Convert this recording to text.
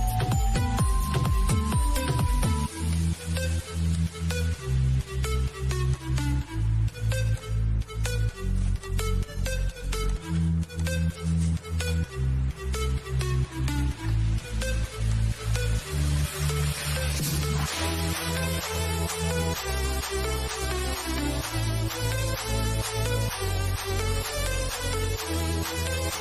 (no speech)